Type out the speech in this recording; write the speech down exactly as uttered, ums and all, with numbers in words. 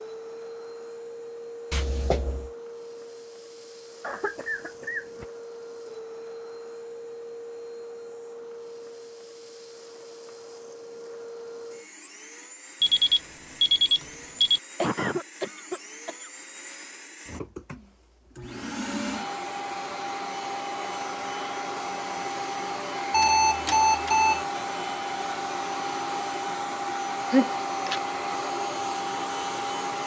(no speech)